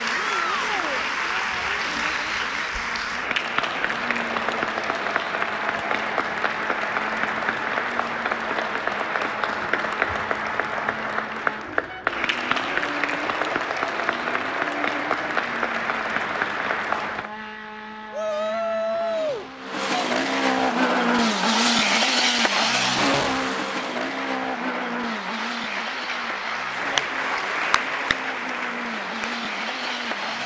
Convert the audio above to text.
(no speech)